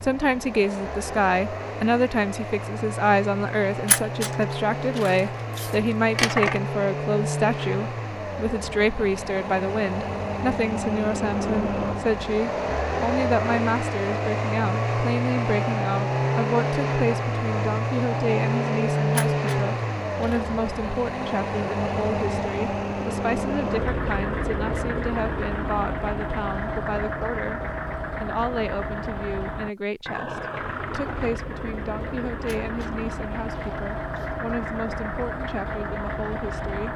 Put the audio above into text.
Sometimes he gazes at the sky, and other times he fixes his eyes on the earth in such an abstracted way that he might be taken for a clothed statue, with its drapery stirred by the wind. "Nothing, Señor Samson," said she, "only that my master is breaking out, plainly breaking out, of what took place between Don Quixote and his niece and housekeeper, one of the most important chapters in the whole history. The spices of different kinds did not seem to have been bought by the pound, but by the quarter, and all lay open to view in a great chest. It took place between Don Quixote and his niece and housekeeper, one of the most important chapters in the whole history.